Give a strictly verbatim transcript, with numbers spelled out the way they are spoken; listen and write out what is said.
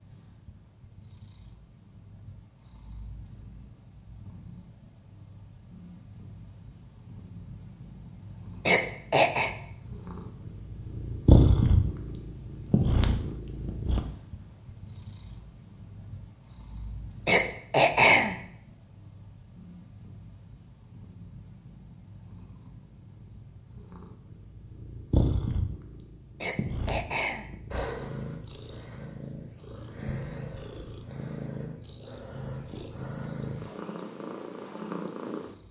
(no speech)